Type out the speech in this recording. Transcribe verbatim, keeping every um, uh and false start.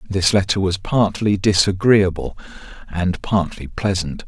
This letter was partly disagreeable and partly pleasant.